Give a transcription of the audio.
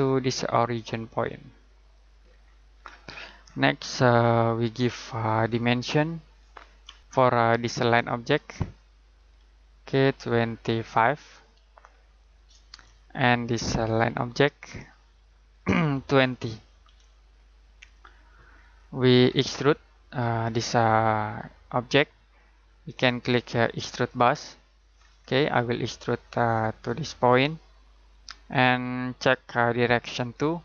to this origin point. Next, we give dimension for this line object. Okay, 25, and this line object 20. We extrude this object. We can click extrude boss. Okay, I will extrude to this point and check direction 2.